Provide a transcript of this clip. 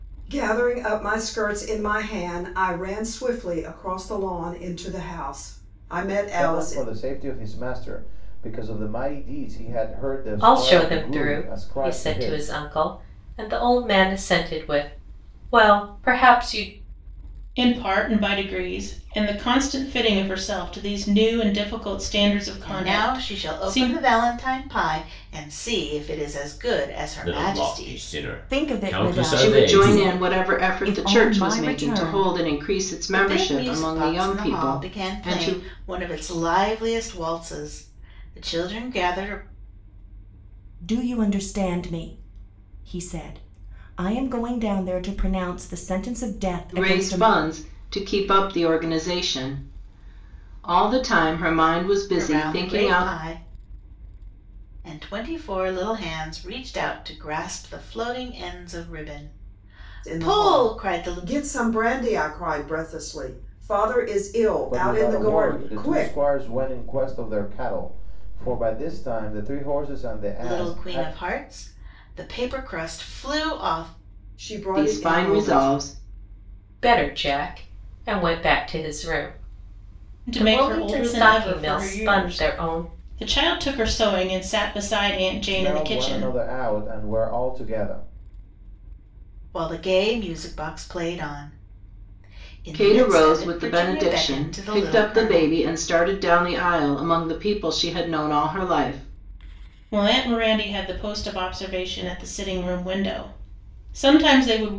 Gathering up my skirts in my hand, I ran swiftly across the lawn into the house. I met Alice. For the safety of his master, because of the mighty deeds he had heard them. I'll show them through, he said to his uncle, and the old man assented with, "Well, perhaps you..." In part and by degrees, and the constant fitting of herself to these new and difficult standards of conduct. Now she shall open the Valentine pie and see if it is as good as Her Majesty's. Think of it, Madame. She would join in whatever effort the church was making to hold and increase its membership among the young people. Began playing one of its liveliest waltzes. The children gathered. "Do you understand me?" he said. "I am going down there to pronounce the sentence of death against raise funds to keep up the organization. All the time her mind was busy thinking out, and 24 little hands reached out to grasp the floating ends of ribbon. "Pull!" cried the little... "Get some brandy," I cried breathlessly. "Father is ill, out in the garden. Quick!" The 2 squires went in quest of their cattle, for by this time the 3 horses and the ass... Little Queen of Hearts, the paper crust flew off. She brought these fine resolves. "Better, Jack," and went back to his room. To make her older than ever for her years. Their own. The child took her sewing and sat beside Aunt Jane in the kitchen. One another out and were all together, while the gay music box played on. Kate arose with the benediction, picked up the baby, and started down the aisle among the people she had known all her life. While Aunt Mirandy had the post of observation at the sitting room window. Sometimes they would